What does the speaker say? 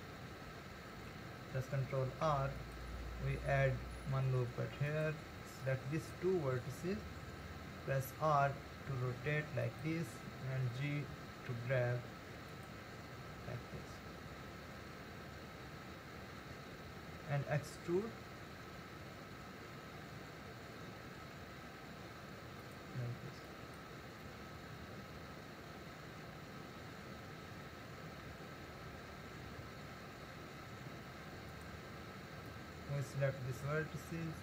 Press Ctrl R, we add one loop cut here, select these two vertices, press R to rotate like this and G to grab like this, and extrude like this. We select these vertices